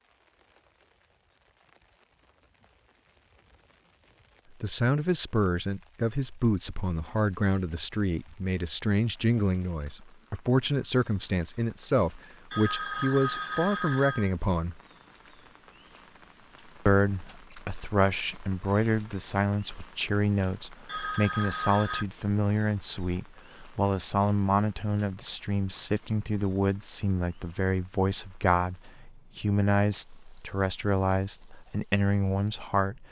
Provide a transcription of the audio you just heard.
The sound of his spurs and of his boots upon the hard ground of the street made a strange jingling noise, a fortunate circumstance in itself, which he was far from reckoning upon. Bird, a thrush, embroidered the silence with cheery notes, making the solitude familiar and sweet, while the solemn monotone of the stream sifting through the woods seemed like the very voice of God, humanized, terrestrialized, and entering one's heart